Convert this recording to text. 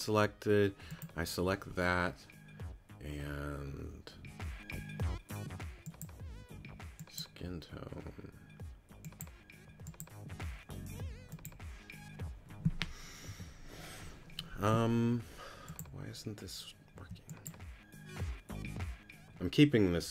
selected. I select that and skin tone. Why isn't this working? I'm keeping this